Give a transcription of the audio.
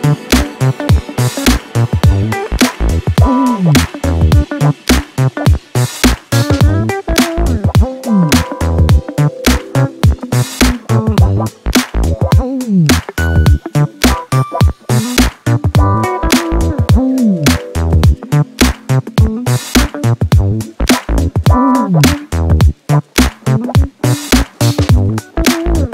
(no speech)